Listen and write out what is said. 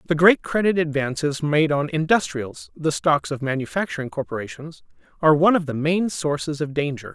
The great credit advances made on industrials, the stocks of manufacturing corporations, are one of the main sources of danger.